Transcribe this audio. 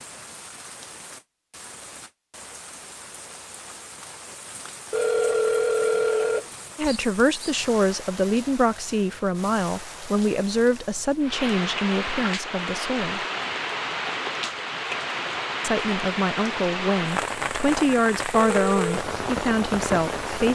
We had traversed the shores of the Liedenbrock Sea for a mile when we observed a sudden change in the appearance of the soil. Excitement of my uncle when, 20 yards farther on, he found himself facing